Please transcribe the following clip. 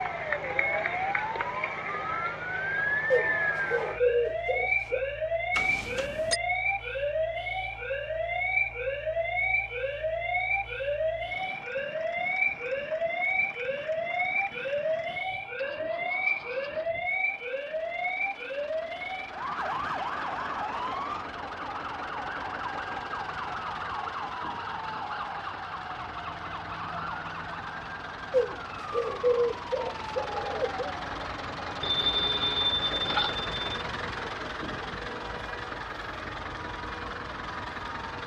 (no speech)